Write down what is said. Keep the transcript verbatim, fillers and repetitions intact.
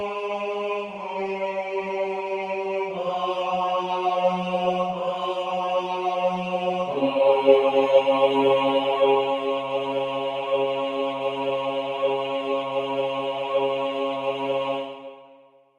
(no speech)